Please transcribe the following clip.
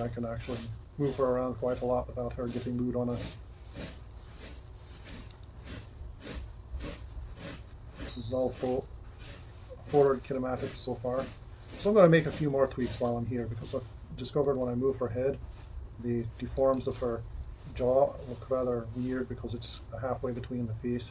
I can actually move her around quite a lot without her getting moved on us. This is all forward kinematics so far. So I'm going to make a few more tweaks while I'm here, because I've discovered when I move her head, the deforms of her jaw look rather weird because it's halfway between the face